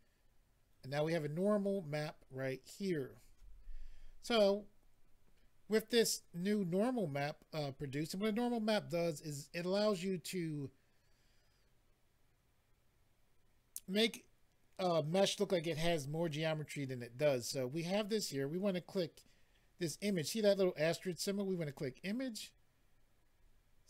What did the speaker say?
And now we have a normal map right here. So with this new normal map produced, and what a normal map does is it allows you to make mesh look like it has more geometry than it does. So we have this here. We want to click this image. See that little asterisk symbol? We want to click image,